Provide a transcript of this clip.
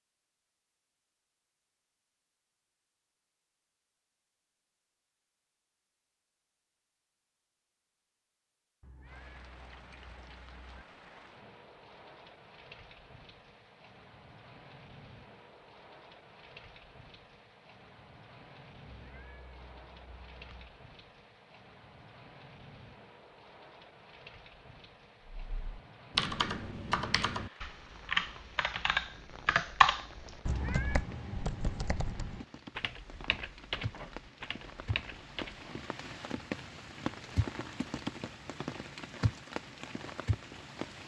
(no speech)